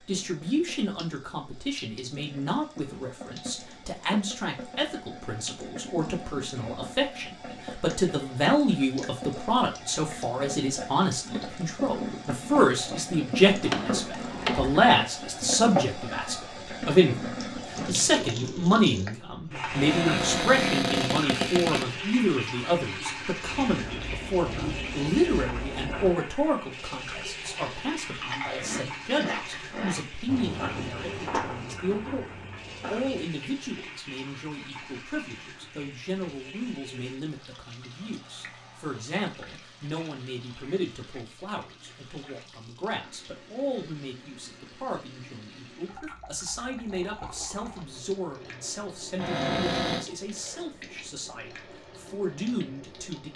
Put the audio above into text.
Distribution under competition is made not with reference to abstract ethical principles or to personal affection, but to the value of the product so far as it is honestly controlled. The first is the objective aspect, the last is the subjective aspect of income. The second, money income, may be an expression in money form of either of the others, but commonly the former. Literary and oratorical contests are passed upon by a set of judges, whose opinion on merit determines the award. All individuals may enjoy equal privileges, though general rules may limit the kind of use. For example, no one may be permitted to pull flowers or to walk on the grass, but all who make use of the park enjoy equal privilege. A society made up of self-absorbed and self-centered individuals is a selfish society, foredoomed to